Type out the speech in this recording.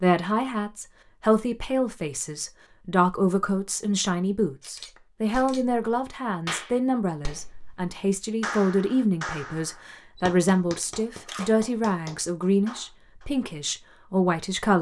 They had high hats, healthy pale faces, dark overcoats, and shiny boots. They held in their gloved hands thin umbrellas and hastily folded evening papers that resembled stiff, dirty rags of greenish, pinkish, or whitish color.